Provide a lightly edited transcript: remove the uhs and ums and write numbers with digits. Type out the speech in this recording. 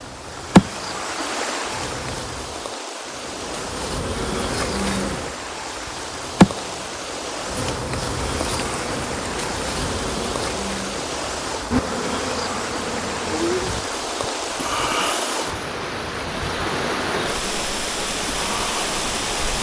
(no speech)